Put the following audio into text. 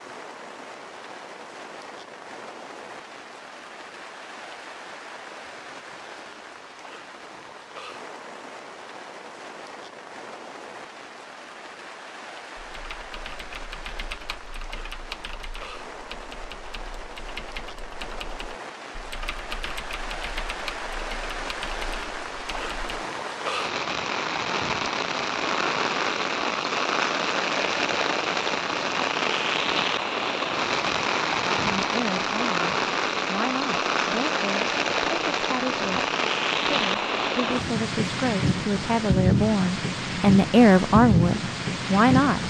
Disgrace to a cavalier born, and the heir of Arnwood. Why not?